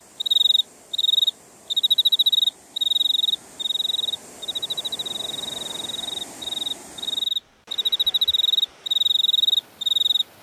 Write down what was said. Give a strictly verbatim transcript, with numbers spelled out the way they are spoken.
(no speech)